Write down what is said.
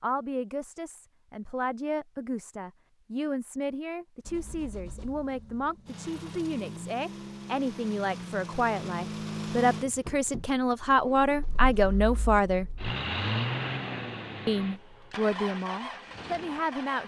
I'll be Augustus, and Pelagia Augusta. You and Smid here, the two Caesars, and we'll make the monk the chief of the eunuchs, eh? Anything you like for a quiet life. But up this accursed kennel of hot water, I go no farther. Roared the Amal. Let me have him out